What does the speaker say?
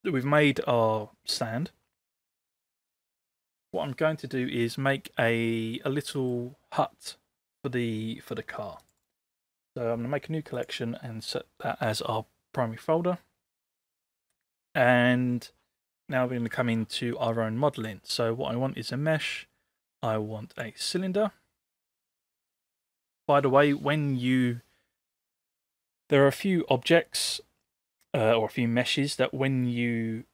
we've made our stand. What I'm going to do is make a little hut for the car. So I'm going to make a new collection and set that as our primary folder. And now we're going to come into our own modeling. So what I want is a mesh. I want a cylinder. By the way, there are a few objects or a few meshes that when you